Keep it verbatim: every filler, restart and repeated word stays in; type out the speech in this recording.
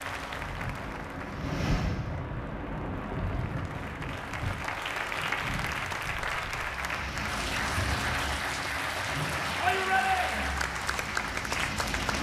(no speech)